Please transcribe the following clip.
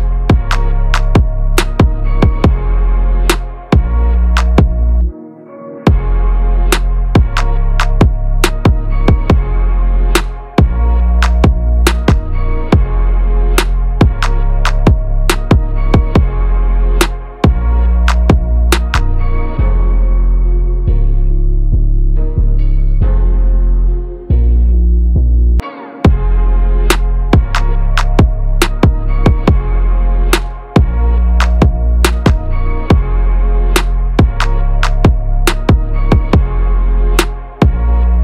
(no speech)